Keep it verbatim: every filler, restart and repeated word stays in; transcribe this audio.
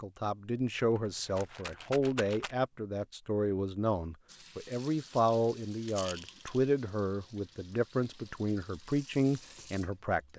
Speckletop didn't show herself for a whole day after that story was known, for every fowl in the yard twitted her with the difference between her preaching and her practice.